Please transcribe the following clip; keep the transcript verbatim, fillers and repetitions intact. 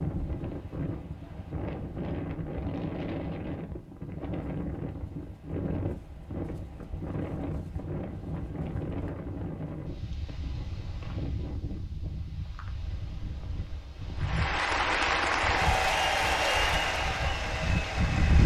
(no speech)